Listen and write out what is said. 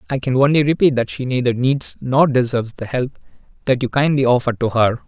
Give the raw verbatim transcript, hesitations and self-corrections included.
I can only repeat that she neither needs nor deserves the help that you kindly offer to her.